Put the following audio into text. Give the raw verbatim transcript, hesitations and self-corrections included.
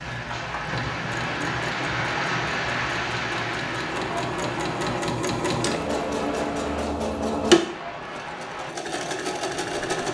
(no speech)